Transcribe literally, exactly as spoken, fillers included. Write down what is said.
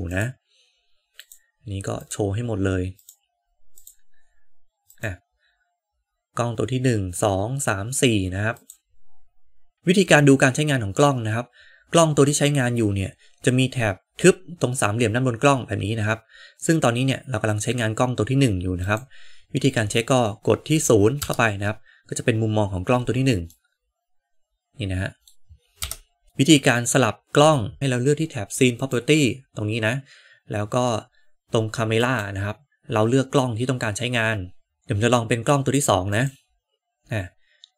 นะอันนี้ก็โชว์ให้หมดเลยอ่ะกล้องตัวที่หนึ่ง สอง สาม สี่นะครับวิธีการดูการใช้งานของกล้องนะครับกล้องตัวที่ใช้งานอยู่เนี่ยจะมีแถบทึบตรงสามเหลี่ยมด้านบนกล้องแบบนี้นะครับซึ่งตอนนี้เนี่ยเรากำลังใช้งานกล้องตัวที่หนึ่งอยู่นะครับวิธีการเช็คก็กดที่ศูนย์เข้าไปนะครับก็จะเป็นมุมมองของกล้องตัวที่หนึ่งนี่นะฮะวิธีการสลับกล้องให้เราเลือกที่แถบ Scene Property ตรงนี้นะแล้วก็ตรง Camera นะครับเราเลือกกล้องที่ต้องการใช้งานเดี๋ยวจะลองเป็นกล้องตัวที่สองนะอ่ะ